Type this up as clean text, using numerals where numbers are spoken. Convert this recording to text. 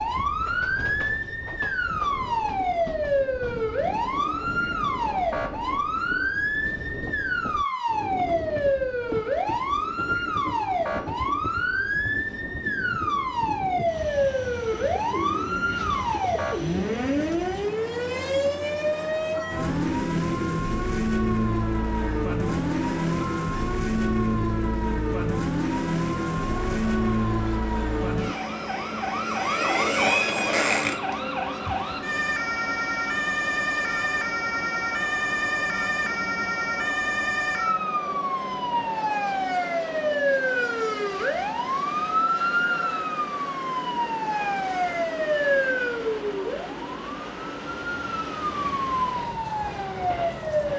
(no speech)